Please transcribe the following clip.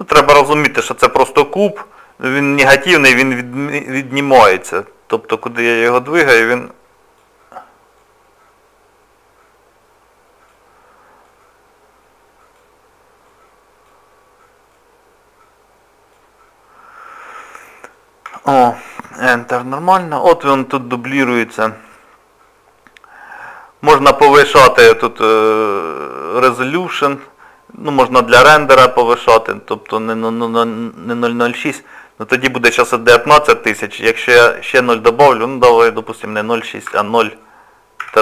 Треба розуміти, що це просто куб, він негативний, він віднімається. Тобто, куди я його двигаю, він... О, Enter, нормально. От він тут дублірується. Можна повишати тут Resolution. Ну, можна для рендера повишати, тобто не 0.06. Ну, тоді буде зараз 19 тисяч. Якщо я ще 0 добавлю, ну, давай, допустимо, не 0.6, а 0.